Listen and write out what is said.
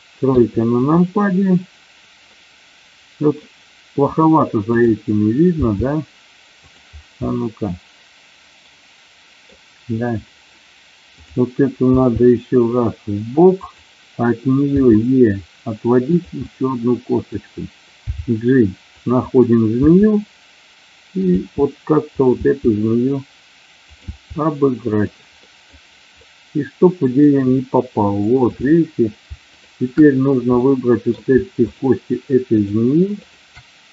Тройка на нампаде. Вот плоховато за этими видно, да? А ну-ка. Да. Вот эту надо еще раз в бок, а от нее Е отводить еще одну косточку. G. Находим змею. И вот как-то вот эту змею обыграть. И чтоб где я не попал. Вот, видите? Теперь нужно выбрать вот эти кости этой змеи.